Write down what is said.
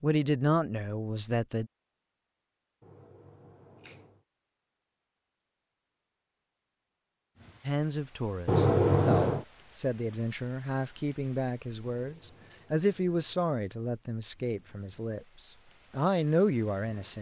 What he did not know was that the hands of Taurus. "Oh," said the adventurer, half keeping back his words, as if he was sorry to let them escape from his lips. "I know you are innocent.